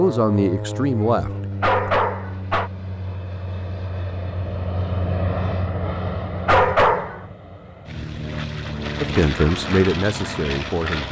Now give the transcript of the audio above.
On the extreme left. Lift entrance made it necessary for him